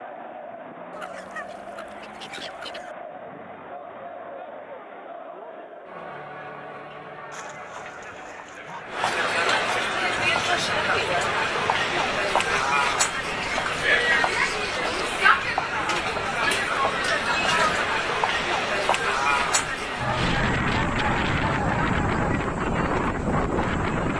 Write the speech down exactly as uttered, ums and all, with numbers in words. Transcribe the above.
(no speech)